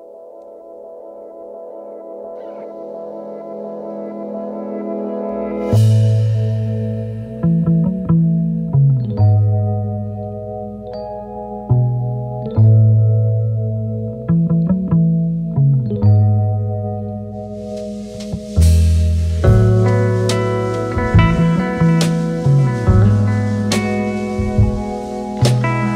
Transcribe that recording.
(no speech)